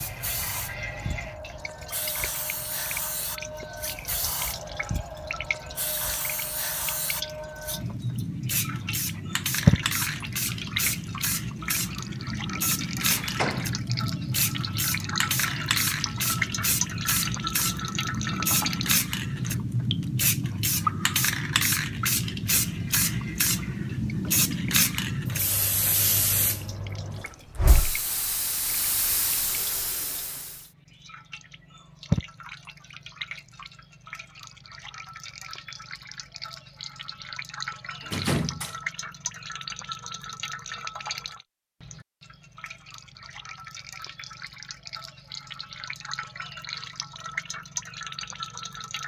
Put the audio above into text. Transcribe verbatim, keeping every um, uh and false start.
(no speech)